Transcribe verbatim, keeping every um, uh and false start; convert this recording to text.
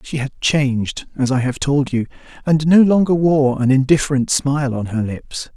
She had changed, as I have told you, and no longer wore an indifferent smile on her lips.